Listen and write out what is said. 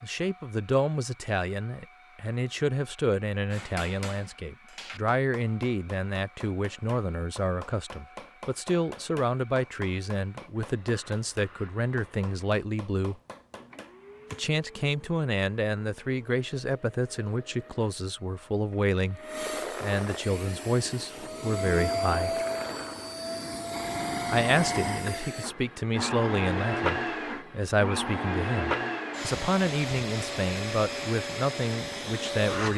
The shape of the dome was Italian, and it should have stood in an Italian landscape, drier indeed than that to which northerners are accustomed, but still surrounded by trees and with a distance that could render things lightly blue. The chant came to an end, and the three gracious epithets in which it closes were full of wailing, and the children's voices were very high. I asked him if he could speak to me slowly in Latin, as I was speaking to him. It was upon an evening in Spain, but with nothing which that word